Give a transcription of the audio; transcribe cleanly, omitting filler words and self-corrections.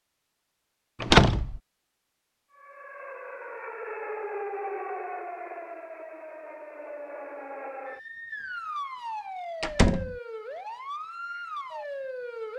(no speech)